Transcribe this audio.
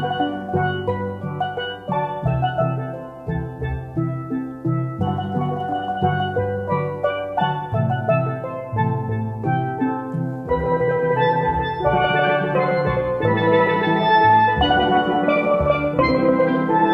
(no speech)